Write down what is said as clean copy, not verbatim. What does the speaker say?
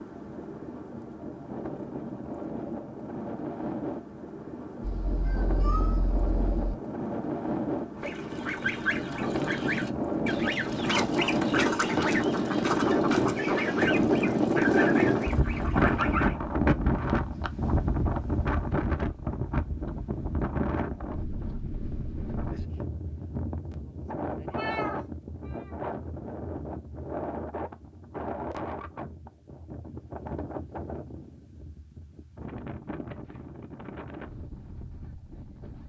(no speech)